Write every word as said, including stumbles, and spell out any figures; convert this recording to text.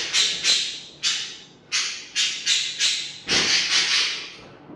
(no speech)